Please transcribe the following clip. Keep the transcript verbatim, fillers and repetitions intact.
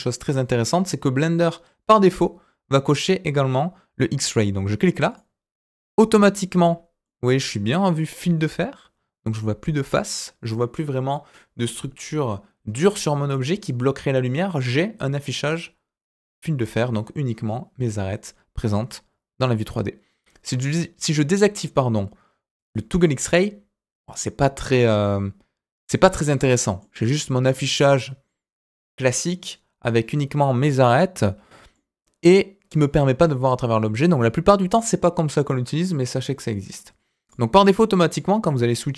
chose très intéressante, c'est que Blender, par défaut, va cocher également le X-Ray. Donc je clique là, automatiquement, vous voyez, je suis bien en vue fil de fer, donc je ne vois plus de face, je ne vois plus vraiment de structure dure sur mon objet qui bloquerait la lumière, j'ai un affichage fil de fer, donc uniquement mes arêtes présentes dans la vue trois D. Si je, si je désactive pardon, le Toggle X-Ray, bon, c'est pas très, euh, c'est pas très intéressant. J'ai juste mon affichage classique avec uniquement mes arêtes et qui me permet pas de voir à travers l'objet. Donc la plupart du temps, c'est pas comme ça qu'on l'utilise, mais sachez que ça existe. Donc par défaut, automatiquement, quand vous allez switcher